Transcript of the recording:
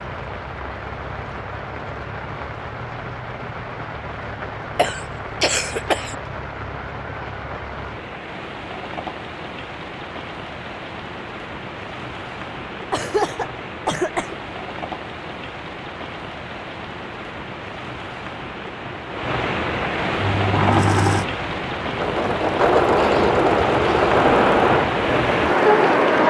(no speech)